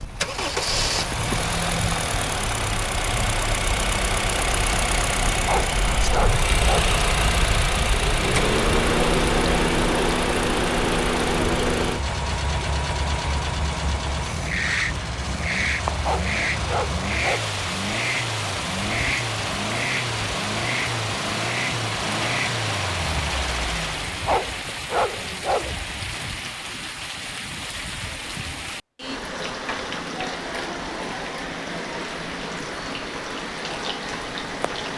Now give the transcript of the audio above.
(no speech)